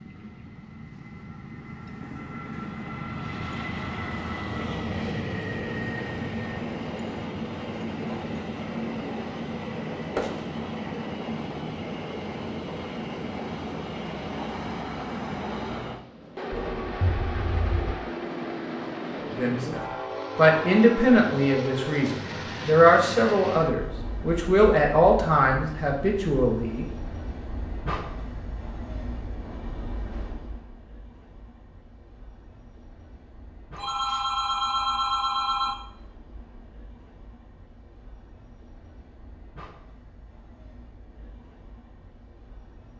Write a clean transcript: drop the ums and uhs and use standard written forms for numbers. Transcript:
themselves. But independently of this reason, there are several others, which will at all times habitually